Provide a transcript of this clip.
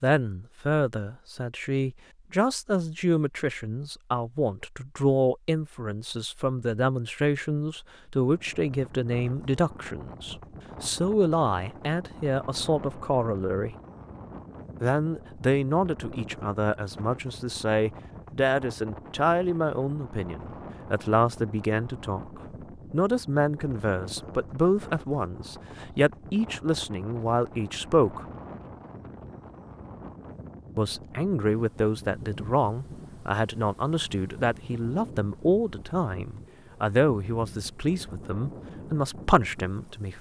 Then, further, said she, just as geometricians are wont to draw inferences from their demonstrations, to which they give the name deductions, so will I add here a sort of corollary. Then they nodded to each other as much as to say, that is entirely my own opinion. At last they began to talk. Not as men converse, but both at once, yet each listening while each spoke. Was angry with those that did wrong. I had not understood that he loved them all the time, although he was displeased with them, and must punish them to make